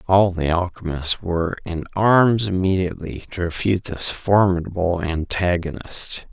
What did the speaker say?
All the alchemists were in arms immediately to refute this formidable antagonist.